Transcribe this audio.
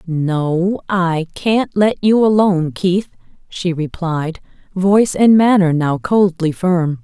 "No, I can't let you alone, Keith," she replied, voice and manner now coldly firm.